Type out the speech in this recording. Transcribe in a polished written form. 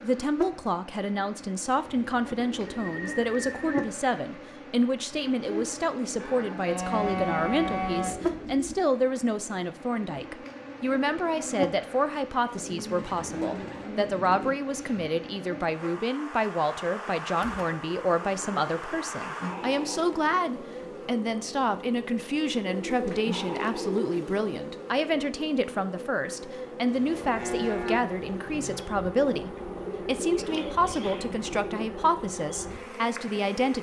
The temple clock had announced in soft and confidential tones that it was 7:15, in which statement it was stoutly supported by its colleague on our mantelpiece, and still there was no sign of Thorndyke. You remember I said that 4 hypotheses were possible: that the robbery was committed either by Reuben, by Walter, by John Hornby, or by some other person. I am so glad, and then stopped in a confusion and trepidation absolutely brilliant. I have entertained it from the first, and the new facts that you have gathered increase its probability. It seems to me possible to construct a hypothesis as to the identity